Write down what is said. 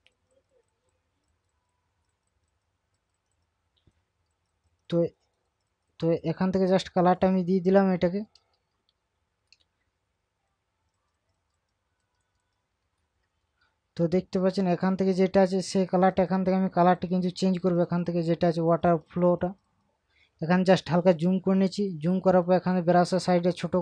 তো এখান থেকে জাস্ট কালারটা আমি দিয়ে দিলাম এটাকে। তো দেখতে পাচ্ছেন এখান থেকে যেটা আছে সেই কালারটা, এখান থেকে আমি কালারটা কিন্তু চেঞ্জ করবো। এখান থেকে যেটা আছে ওয়াটার ফ্লোটা, এখানে জাস্ট হালকা জুম করে নিয়েছি। জুম করার পর এখানে ব্রাশের সাইডে ছোট